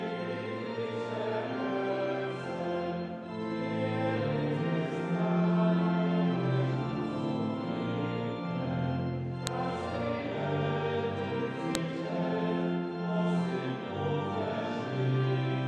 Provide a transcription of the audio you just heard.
(no speech)